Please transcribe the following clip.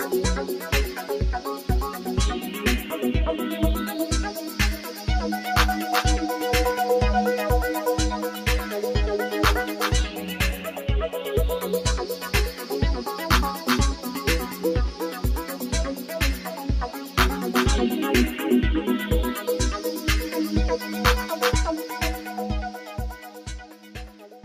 (no speech)